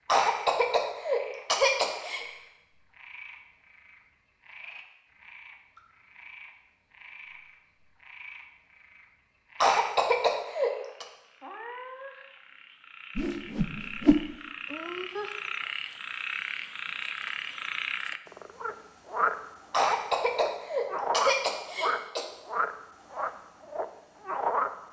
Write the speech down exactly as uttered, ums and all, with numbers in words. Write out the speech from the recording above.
(no speech)